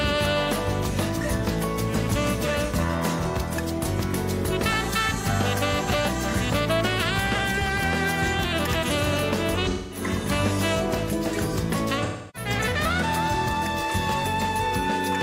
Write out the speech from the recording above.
(no speech)